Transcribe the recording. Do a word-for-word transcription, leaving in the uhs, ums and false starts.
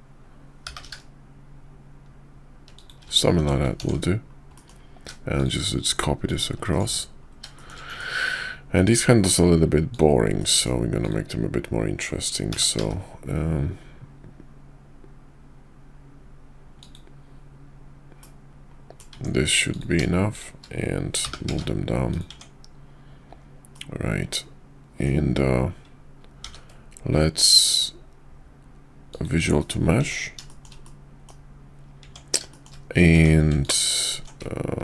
Something like that will do. And just let's copy this across. And these handles are a little bit boring, so we're gonna make them a bit more interesting. So um, this should be enough, and move them down. All right, and uh, let's a visual to mesh, and uh,